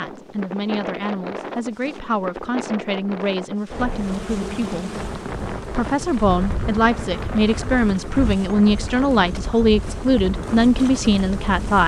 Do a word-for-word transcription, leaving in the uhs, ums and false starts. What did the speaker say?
and of many other animals, has a great power of concentrating the rays and reflecting them through the pupil. Professor Bohn at Leipzig made experiments proving that when the external light is wholly excluded, none can be seen in the cat's eye.